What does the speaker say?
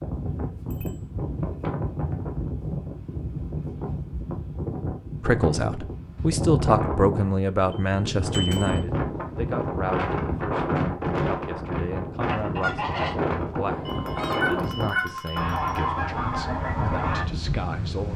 Prickles out. We still talk brokenly about Manchester United. They got routed in the first round up yesterday, and Conrad Rice is black. It is not the same. Different traits meant to disguise or